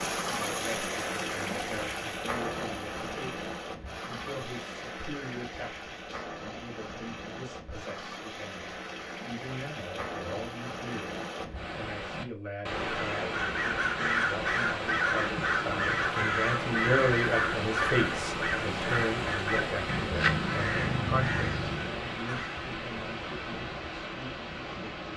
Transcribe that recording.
until his superior attack enables him to dispossess the enemy. Even now, with all these years, when I see a lad and glancing warily up at his face, I turn and look at him and confident.